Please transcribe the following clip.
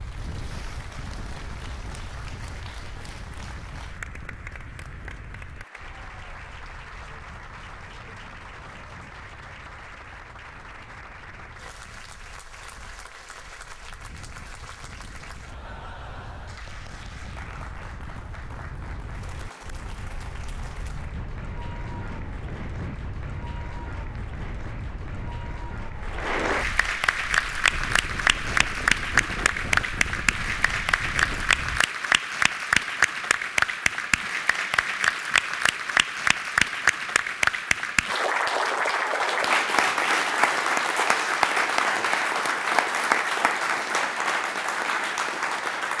(no speech)